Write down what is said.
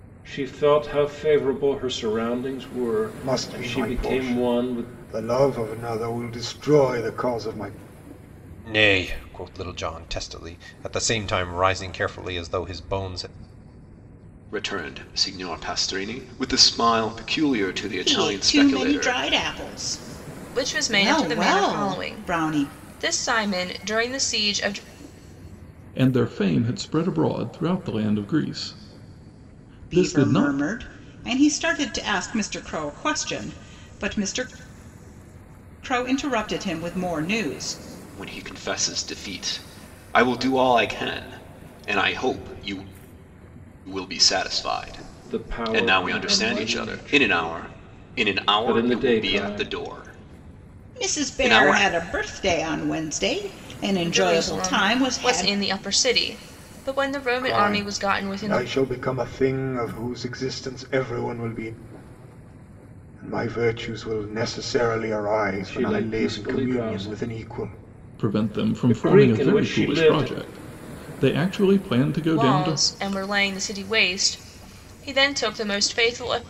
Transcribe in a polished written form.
She felt how favorable her surroundings were. Must be she became portion. One with... The love of another will destroy the cause of my... Nay, quoth Little John testily, at the same time rising carefully as though his bones... returned Signor Pastrini, with the smile peculiar to the Italian speculator. Too many dried apples. Which was made after the manner following. Brownie. This Simon, during the siege of... And their fame had spread abroad throughout the land of Greece. Beaver murmured, and he started to ask Mr. Crow a question, but Mr. Crow interrupted him with more news. When he confesses defeat, I will do all I can, and I hope you will be satisfied. And now we understand each other. In an hour you will be at the door. Mrs. Bear had a birthday on Wednesday. An enjoyable time was in the upper city. But when the Roman army was gotten within... I shall become a thing of whose existence everyone will be... And my virtues will necessarily arise when I live in communion with an equal. Prevent them from forming a very foolish project. They actually planned to go down to... and were laying the city waste. He then took the most faithful of...